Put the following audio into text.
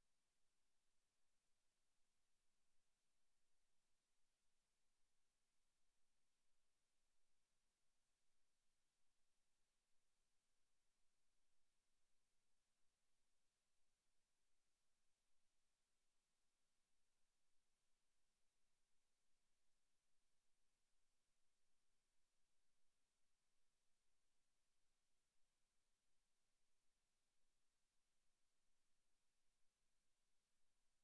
(no speech)